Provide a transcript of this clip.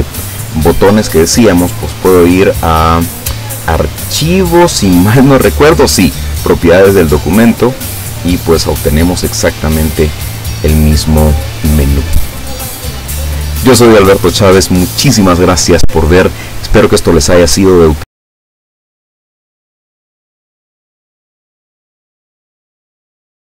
botones que decíamos, pues puedo ir a archivos, si mal no recuerdo, sí, propiedades del documento, y pues obtenemos exactamente el mismo menú. Yo soy Alberto Chávez, muchísimas gracias por ver, espero que esto les haya sido de utilidad.